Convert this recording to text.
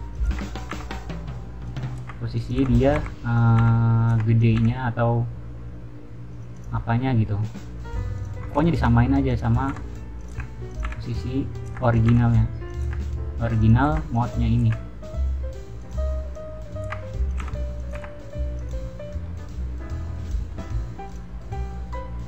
posisi dia gedenya atau apanya gitu, pokoknya disamain aja sama posisi originalnya, original mode-nya ini.